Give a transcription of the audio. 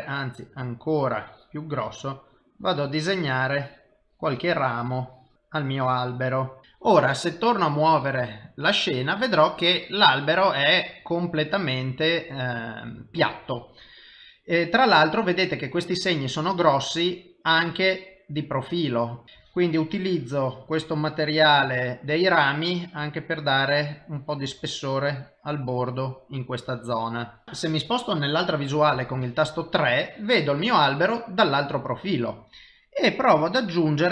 anzi ancora più grosso, vado a disegnare qualche ramo al mio albero. Ora, se torno a muovere la scena, vedrò che l'albero è completamente piatto. Tra l'altro vedete che questi segni sono grossi anche di profilo, quindi utilizzo questo materiale dei rami anche per dare un po' di spessore al bordo in questa zona. Se mi sposto nell'altra visuale con il tasto 3, vedo il mio albero dall'altro profilo e provo ad aggiungere